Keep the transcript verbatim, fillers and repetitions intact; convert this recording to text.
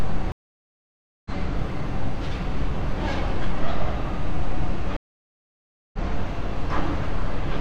(no speech)